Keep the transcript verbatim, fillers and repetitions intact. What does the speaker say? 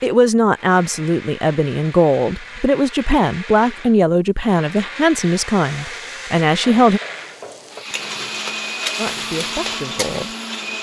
It was not absolutely ebony and gold, but it was Japan, black and yellow Japan of the handsomest kind, and as she held it, not the effective gold.